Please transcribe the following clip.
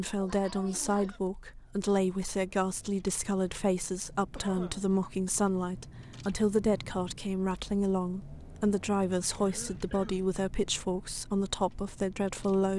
fell dead on the sidewalk and lay with their ghastly discoloured faces upturned to the mocking sunlight until the dead cart came rattling along, and the drivers hoisted the body with their pitchforks on the top of their dreadful load.